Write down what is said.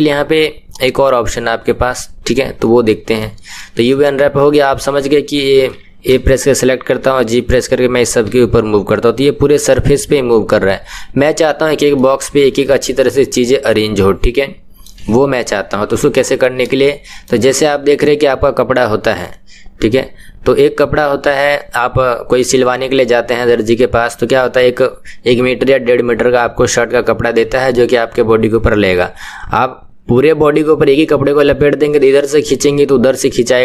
यहाँ पे एक और ऑप्शन है आपके पास, ठीक है, तो वो देखते हैं। तो यूवी अनरैप हो गया, आप समझ गए कि ए प्रेस कर सेलेक्ट करता हूँ और जी प्रेस करके मैं इस सब के ऊपर मूव करता हूँ, तो ये पूरे सरफेस पे मूव कर रहा है। मैं चाहता हूँ एक एक बॉक्स पे एक एक अच्छी तरह से चीज़ें अरेंज हो, ठीक है, वो मैं चाहता हूँ। तो उसको कैसे करने के लिए, तो जैसे आप देख रहे हैं कि आपका कपड़ा होता है, ठीक है, तो एक कपड़ा होता है, आप कोई सिलवाने के लिए जाते हैं दर्जी के पास, तो क्या होता है एक मीटर या 1.5 मीटर का आपको शर्ट का कपड़ा देता है जो कि आपके बॉडी के ऊपर लेगा। आप पूरे बॉडी के ऊपर एक ही कपड़े को लपेट देंगे तो इधर से खींचेंगे तो उधर से खिंचाएगा।